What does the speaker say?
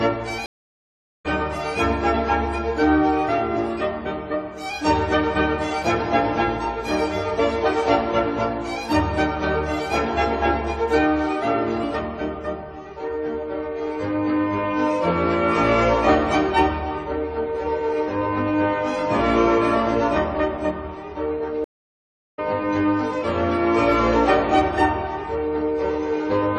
(no speech)